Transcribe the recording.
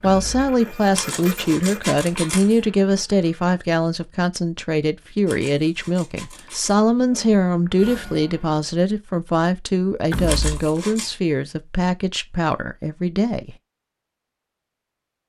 While Sally placidly chewed her cud and continued to give a steady 5 gallons of concentrated fury at each milking, Solomon's harem dutifully deposited from 5 to a dozen golden spheres of packaged powder every day.